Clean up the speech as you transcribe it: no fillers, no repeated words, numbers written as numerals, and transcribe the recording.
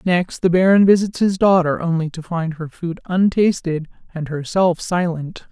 Next, the Baron visits his daughter, only to find her food untasted and herself silent.